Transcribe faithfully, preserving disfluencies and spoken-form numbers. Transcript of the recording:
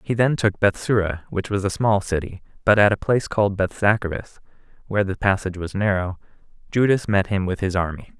He then took Bethsura, which was a small city, but at a place called Bethzacharus, where the passage was narrow, Judas met him with his army.